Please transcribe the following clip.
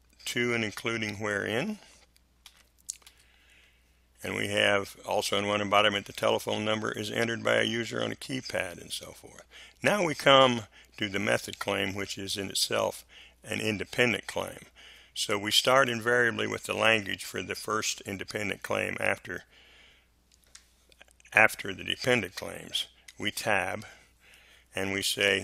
to and including wherein. And we have also in one embodiment the telephone number is entered by a user on a keypad and so forth. Now we come to the method claim, which is in itself an independent claim. So we start invariably with the language for the first independent claim after the dependent claims. We tab and we say